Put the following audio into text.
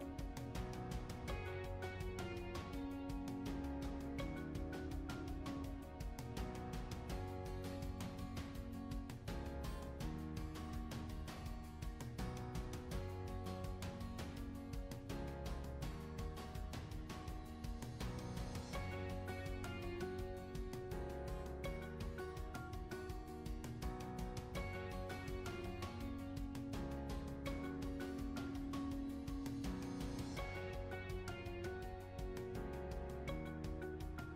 (no speech)